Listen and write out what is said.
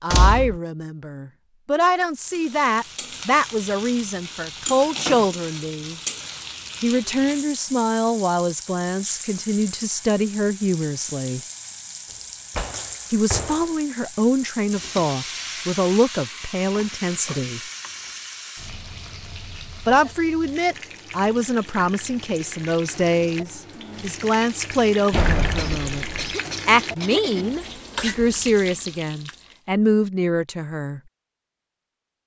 I remember. But I don't see that. That was a reason for cold shouldering me." He returned her smile while his glance continued to study her humorously. He was following her own train of thought with a look of pale intensity. "But I'm free to admit I wasn't a promising case in those days." His glance played over her for a moment. "Act mean?" He grew serious again and moved nearer to her.